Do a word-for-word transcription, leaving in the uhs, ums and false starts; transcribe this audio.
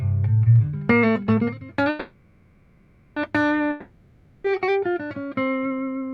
(no speech)